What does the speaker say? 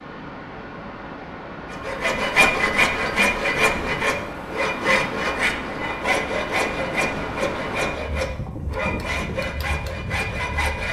(no speech)